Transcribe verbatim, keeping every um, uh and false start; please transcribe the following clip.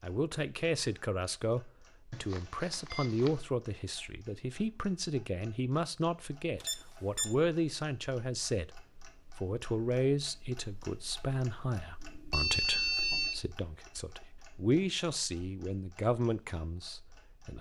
I will take care, said Carrasco, to impress upon the author of the history that if he prints it again, he must not forget what worthy Sancho has said, for it will raise it a good span higher. Grant it, said Don Quixote. We shall see when the government comes